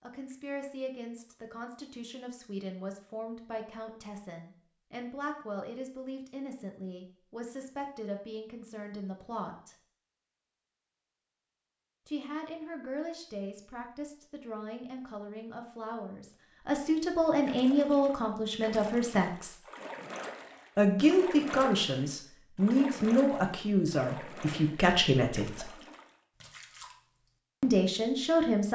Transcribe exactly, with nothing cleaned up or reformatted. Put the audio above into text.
A conspiracy against the constitution of Sweden was formed by Count Tessin, and Blackwell, it is believed innocently, was suspected of being concerned in the plot. She had in her girlish days practised the drawing and colouring of flowers, a suitable and amiable accomplishment of her sex. A guilty conscience needs no accuser if you catch him at it. Showed him